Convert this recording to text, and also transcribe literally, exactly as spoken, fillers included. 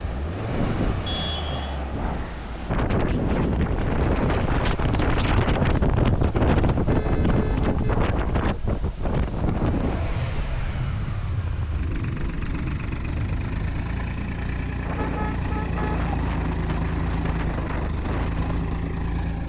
(no speech)